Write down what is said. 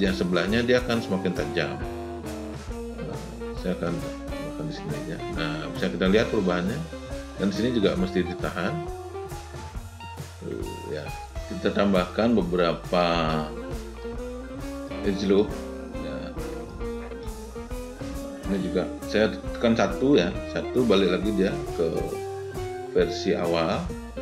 yang sebelahnya dia akan semakin tajam. Saya akan di sini aja. Nah, bisa kita lihat perubahannya. Dan di sini juga mesti ditahan. Ya, kita tambahkan beberapa edge loop. Ya. Ini juga saya tekan 1 ya, 1 balik lagi dia ke versi awal.